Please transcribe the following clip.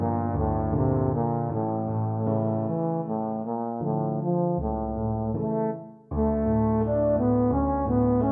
(no speech)